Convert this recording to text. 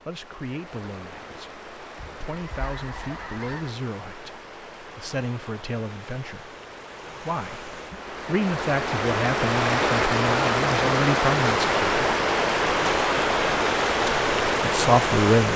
Let us create the lowlands, 20,000 feet below the zero height, a setting for a tale of adventure. Why? Reading the facts of what happened in 1929 is already Farmland Security. It softly rained.